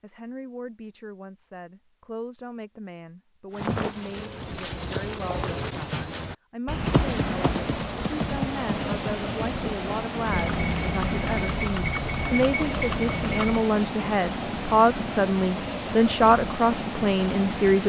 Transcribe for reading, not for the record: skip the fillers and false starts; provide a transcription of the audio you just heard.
As Henry Ward Beecher once said, clothes don't make the man, but when he is made, he gets very well dressed up. I must say, however, these young men are about as likely a lot of lads as I have ever seen. Amazing quickness the animal lunged ahead, paused suddenly, then shot across the plain in a series of